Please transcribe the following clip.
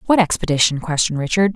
"What expedition?" questioned Richard.